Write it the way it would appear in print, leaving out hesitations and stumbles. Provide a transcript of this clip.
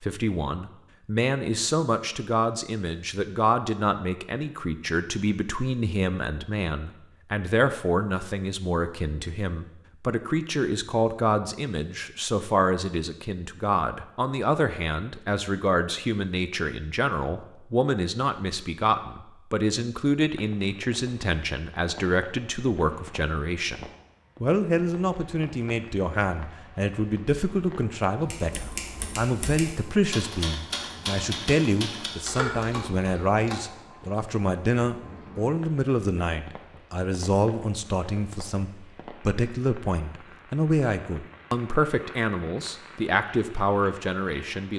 51. Man is so much to God's image that God did not make any creature to be between him and man, and therefore nothing is more akin to him. But a creature is called God's image so far as it is akin to God. On the other hand, as regards human nature in general, woman is not misbegotten, but is included in nature's intention as directed to the work of generation. Well, here is an opportunity made to your hand, and it would be difficult to contrive a better. I am a very capricious being, and I should tell you that sometimes when I rise, or after my dinner, or in the middle of the night, I resolve on starting for some particular point, and away I go. Among perfect animals, the active power of generation